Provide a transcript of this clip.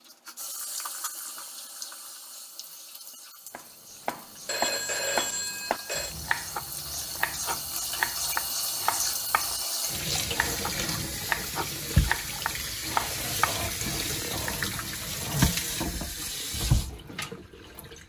(no speech)